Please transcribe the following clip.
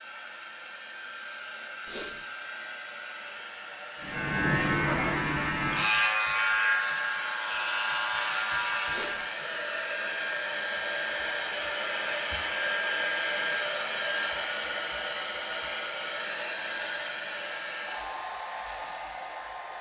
(no speech)